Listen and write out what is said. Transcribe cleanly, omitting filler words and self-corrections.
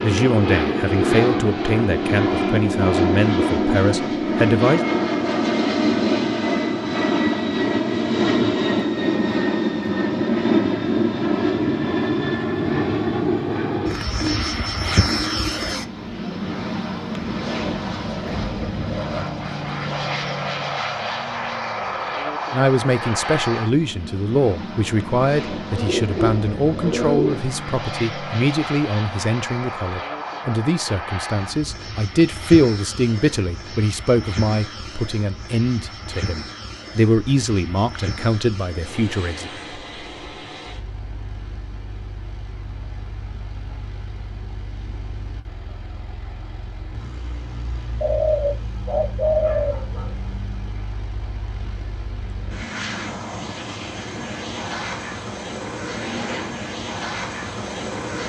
The Girondins, having failed to obtain their camp of 20,000 men before Paris, had devised I was making special allusion to the law, which required that he should abandon all control of his property immediately on his entering the college. Under these circumstances, I did feel the sting bitterly when he spoke of my putting an end to him. They were easily marked and counted by their future exit.